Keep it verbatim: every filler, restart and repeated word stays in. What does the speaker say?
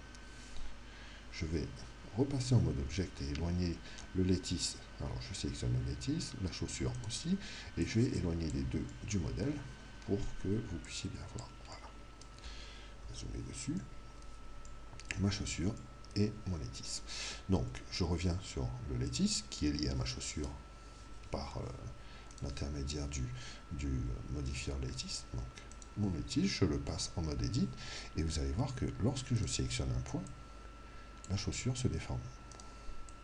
Je vais repasser en mode object et éloigner le Lattice. Alors je sélectionne le Lattice, la chaussure aussi, et je vais éloigner les deux du modèle pour que vous puissiez bien voir. Voilà. Zoomer dessus, ma chaussure et mon Lattice. Donc je reviens sur le Lattice qui est lié à ma chaussure par euh, l'intermédiaire du, du modifier Lattice. Donc mon Lattice, je le passe en mode Edit et vous allez voir que lorsque je sélectionne un point, la chaussure se déforme.